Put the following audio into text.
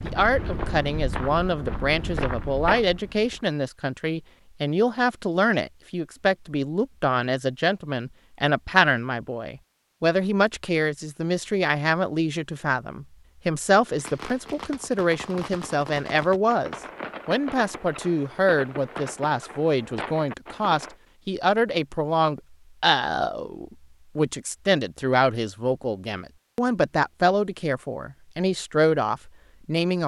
The art of cutting is one of the branches of a polite education in this country, and you'll have to learn it if you expect to be looked on as a gentleman and a pattern, my boy. Whether he much cares is the mystery I haven't leisure to fathom. Himself is the principal consideration with himself and ever was. When Passepartout heard what this last voyage was going to cost, he uttered a prolonged "oh," which extended throughout his vocal gamut. No one but that fellow to care for, and he strode off, naming a